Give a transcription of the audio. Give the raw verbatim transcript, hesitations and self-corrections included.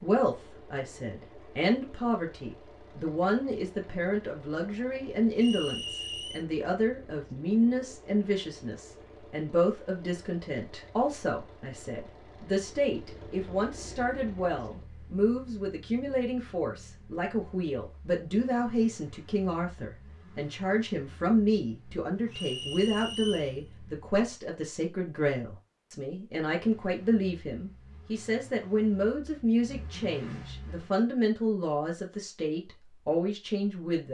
Wealth, I said, and poverty. The one is the parent of luxury and indolence, and the other of meanness and viciousness, and both of discontent. Also, I said, the state, if once started well, moves with accumulating force, like a wheel. But do thou hasten to King Arthur, and charge him from me to undertake without delay the quest of the sacred Grail. Me, and I can quite believe him. He says that when modes of music change, the fundamental laws of the state always change with them.